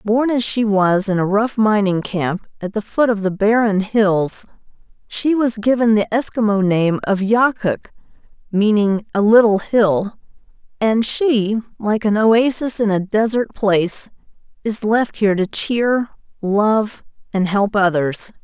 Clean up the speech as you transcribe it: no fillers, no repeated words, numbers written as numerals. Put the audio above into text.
Born as she was in a rough mining camp at the foot of the barren hills, she was given the Eskimo name of Yakuk, meaning a little hill, and she, like an oasis in a desert place, is left here to cheer, love, and help others.